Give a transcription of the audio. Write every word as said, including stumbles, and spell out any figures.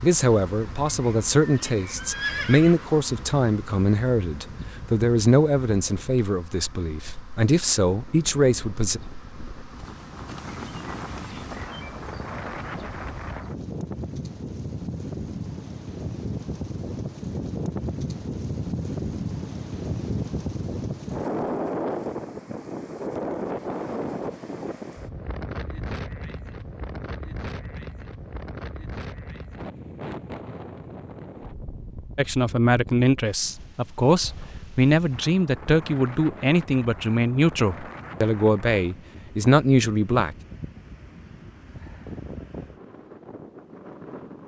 It is, however, possible that certain tastes may in the course of time become inherited, though there is no evidence in favor of this belief. And if so, each race would possess of American interests. Of course, we never dreamed that Turkey would do anything but remain neutral. Belagoa Bay is not usually black.